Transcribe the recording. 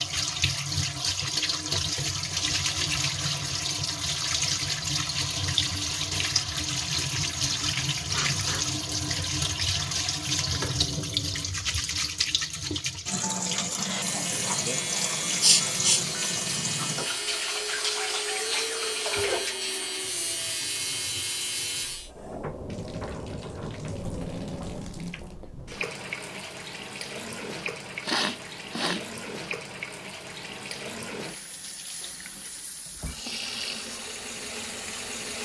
(no speech)